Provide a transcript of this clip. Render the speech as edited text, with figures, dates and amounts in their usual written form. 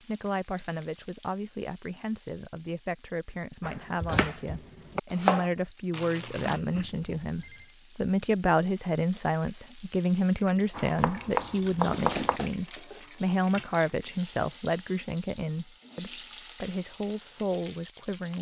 Nikolai Parfenovich was obviously apprehensive of the effect her appearance might have on Mitya, and he muttered a few words of admonition to him. But Mitya bowed his head in silence, giving him to understand that he would not make a scene. Mihail Makarovitch himself led Grushenka in, but his whole soul was quivering